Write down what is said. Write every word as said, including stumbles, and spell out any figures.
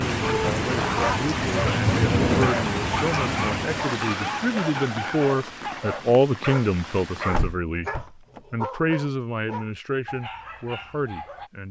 With already quadrupled, the burden was so much more equitably distributed than before that all the kingdom felt a sense of relief, and the praises of my administration were hearty and